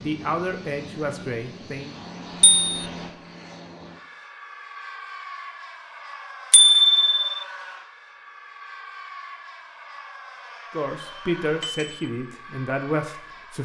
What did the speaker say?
The outer edge was gray, faint. Of course, Peter said he did, and that was